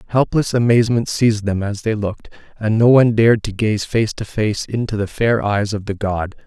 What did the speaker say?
Helpless amazement seized them as they looked, and no one dared to gaze face to face into the fair eyes of the god,